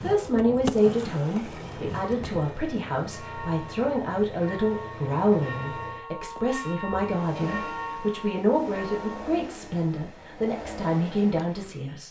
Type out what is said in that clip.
First money was saved at home, we added to our pretty house by throwing out a little growlery, expressly for my guardian, which we inaugurated with great splendour the next time he came down to see us.